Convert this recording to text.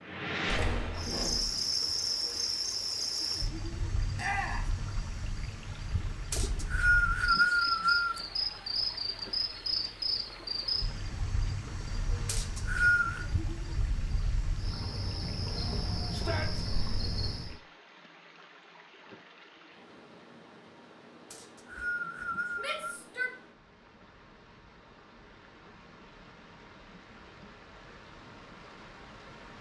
(no speech)